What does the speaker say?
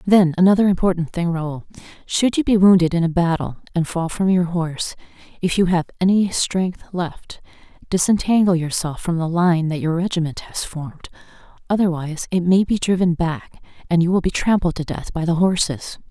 Then, another important thing, Raoul. Should you be wounded in a battle and fall from your horse, if you have any strength left, disentangle yourself from the line that your regiment has formed. Otherwise, it may be driven back, and you will be trampled to death by the horses.